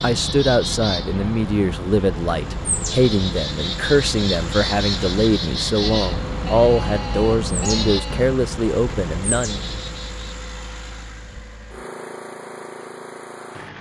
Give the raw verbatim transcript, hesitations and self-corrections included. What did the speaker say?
I stood outside in the meteor's livid light, hating them and cursing them for having delayed me so long. All had doors and windows carelessly open, and none